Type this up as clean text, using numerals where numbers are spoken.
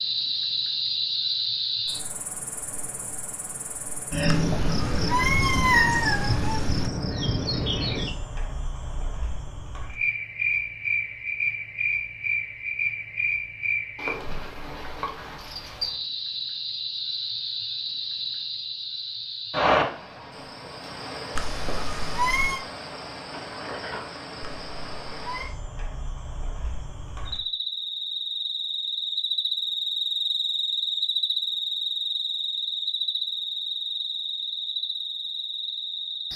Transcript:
(no speech)